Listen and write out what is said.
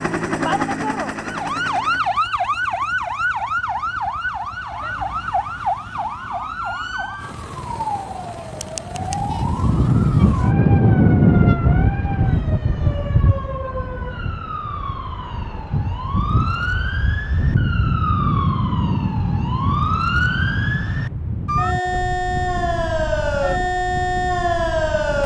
Paano nagturo?